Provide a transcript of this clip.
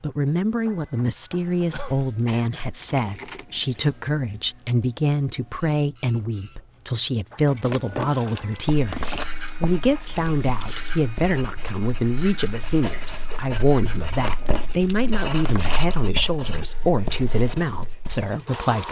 But remembering what the mysterious old man had said, she took courage and began to pray and weep till she had filled the little bottle with her tears. When he gets found out, he had better not come within reach of the seniors. I warn him of that. They might not leave him a head on his shoulders or a tooth in his mouth, sir, replied